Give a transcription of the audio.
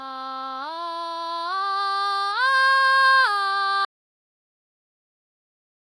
(no speech)